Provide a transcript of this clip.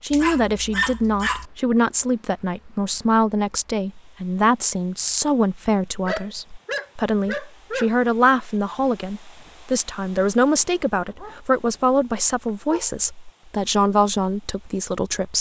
She knew that if she did not, she would not sleep that night, nor smile the next day, and that seemed so unfair to others. Suddenly, she heard a laugh in the hall again. This time there was no mistake about it, for it was followed by several voices. That Jean Valjean took these little trips.